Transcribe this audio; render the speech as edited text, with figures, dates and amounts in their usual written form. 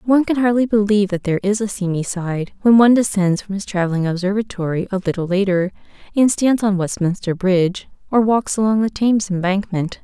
One can hardly believe that there is a seamy side when one descends from his travelling observatory a little later and stands on Westminster Bridge or walks along the Thames Embankment.